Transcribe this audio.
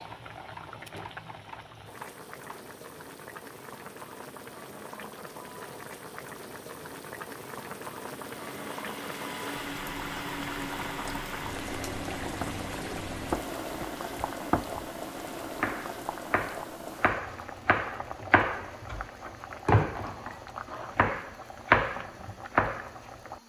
(no speech)